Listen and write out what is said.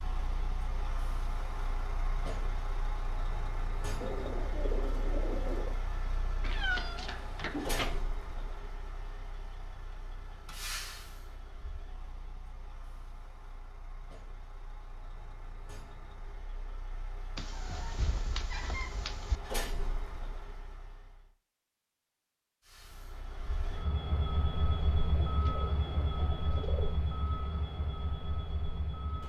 (no speech)